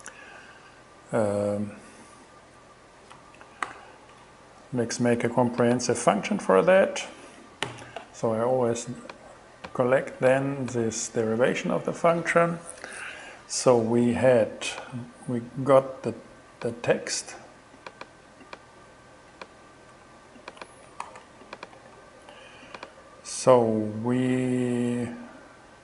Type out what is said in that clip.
Let's make a comprehensive function for that. So I always collect then this derivation of the function. So we got the text. So we